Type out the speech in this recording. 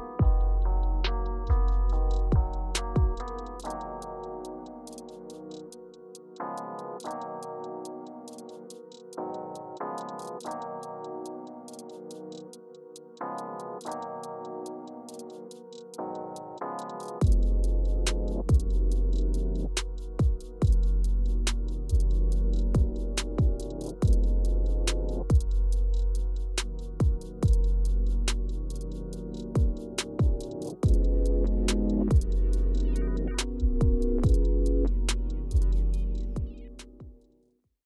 (no speech)